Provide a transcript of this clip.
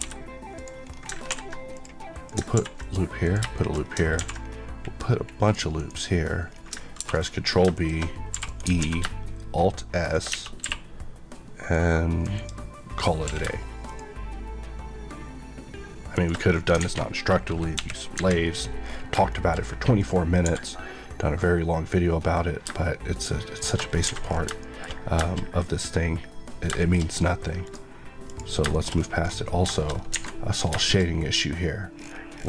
We'll put loop here, put a loop here. We'll put a bunch of loops here. Press Control B, E, Alt S, and call it a day. I mean, we could have done this non-destructively, used some lathes, talked about it for 24 minutes, done a very long video about it, but it's such a basic part of this thing. It means nothing. So let's move past it. Also, I saw a shading issue here.